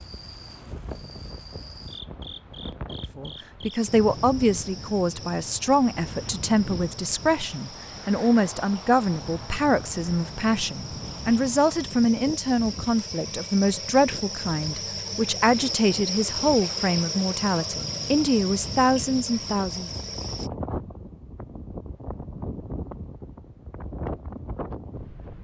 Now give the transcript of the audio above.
Because they were obviously caused by a strong effort to temper with discretion an almost ungovernable paroxysm of passion, and resulted from an internal conflict of the most dreadful kind, which agitated his whole frame of mortality. India was thousands and thousands.